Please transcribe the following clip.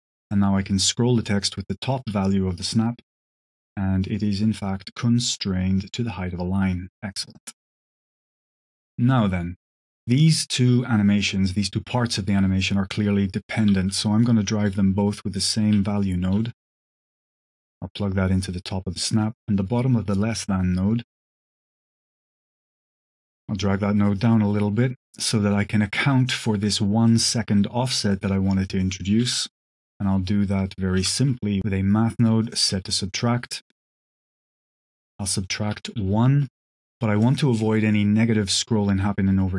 And now I can scroll the text with the top value of the snap, and it is in fact constrained to the height of a line. Excellent. Now then, these two animations, these two parts of the animation are clearly dependent, so I'm going to drive them both with the same value node. I'll plug that into the top of the snap, and the bottom of the less than node, I'll drag that node down a little bit so that I can account for this 1 second offset that I wanted to introduce. And I'll do that very simply with a math node set to subtract. I'll subtract 1, but I want to avoid any negative scrolling happening over